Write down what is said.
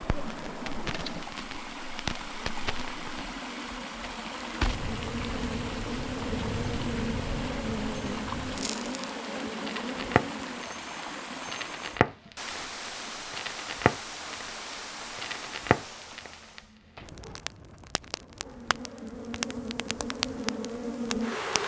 (no speech)